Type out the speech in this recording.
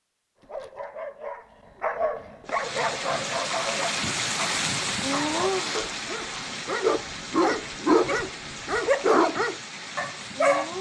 (no speech)